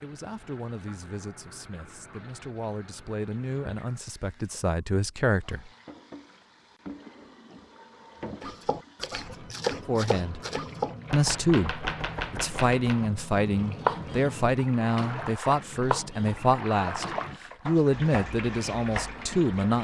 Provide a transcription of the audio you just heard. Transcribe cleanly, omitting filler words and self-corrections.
It was after one of these visits of Smith's that Mr. Waller displayed a new and unsuspected side to his character. Forehand. And us too. It's fighting and fighting. They are fighting now. They fought first and they fought last. You will admit that it is almost too monotonous.